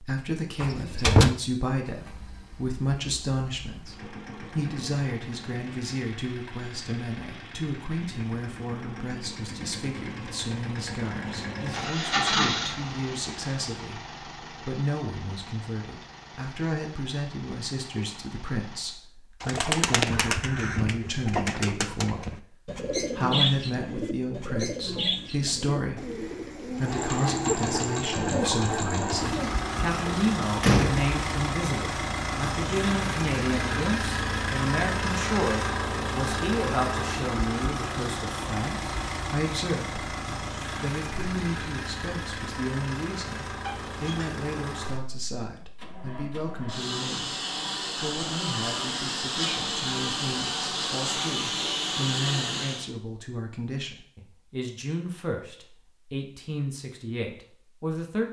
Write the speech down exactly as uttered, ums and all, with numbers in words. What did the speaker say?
After the Caliph had made Zubaydah with much astonishment, he desired his Grand Vizier to request Amina to acquaint him wherefore her breast was disfigured with so many scars. This voice was heard two years successively, but no one was converted. After I had presented my sisters to the prince, I told them what had hindered my return the day before, how I had met with the young prince, his story, and the cause of the desolation of so fine a city. Captain Nemo remained invisible. After giving a Canadian glimpse of American shores, was he about to show me the coast of France? I observed that if bringing me to expense was the only reason, they might lay those thoughts aside and be welcome to remain, for what I had would be sufficient to maintain false truth in a manner answerable to our condition. Is June first, eighteen sixty-eight, or the thirteenth